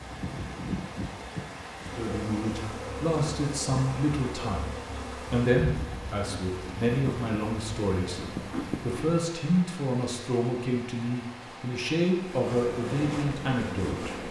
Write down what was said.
The mood lasted some little time, and then, as with many of my long stories, the first hint for Nostromo came to me in the shape of a radiant anecdote